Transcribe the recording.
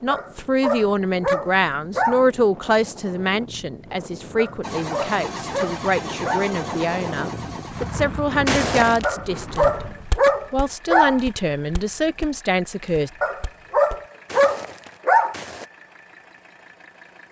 not through the ornamental grounds, nor at all close to the mansion, as is frequently the case, to the great chagrin of the owner, but several hundred yards distant. While still undetermined, a circumstance occurs